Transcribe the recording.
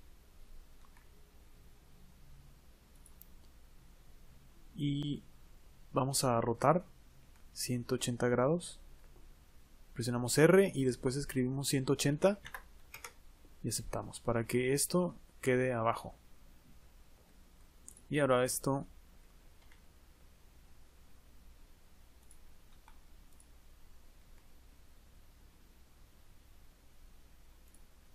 Y vamos a rotar 180 grados. Presionamos R y después escribimos 180 y aceptamos para que esto quede abajo. Y ahora esto